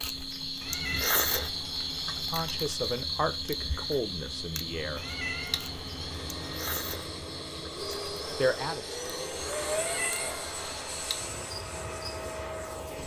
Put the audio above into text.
Conscious of an arctic coldness in the air. Their attitude.